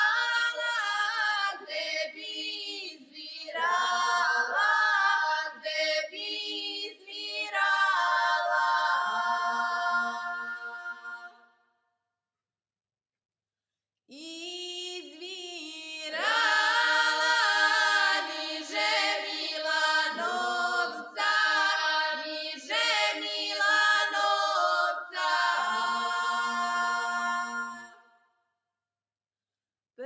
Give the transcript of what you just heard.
(no speech)